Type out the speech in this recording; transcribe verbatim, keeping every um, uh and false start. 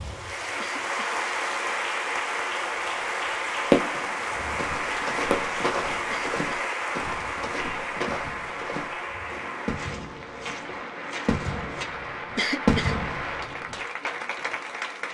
(no speech)